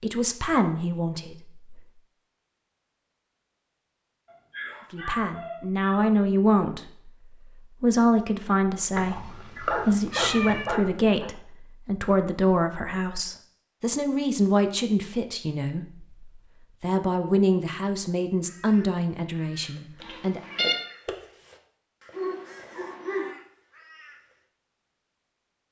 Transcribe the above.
It was Pan he wanted. Pan, now I know you won't, was all he could find to say, as she went through the gate and toward the door of her house. There's no reason why it shouldn't fit, you know, thereby winning the housemaiden's undying adoration and...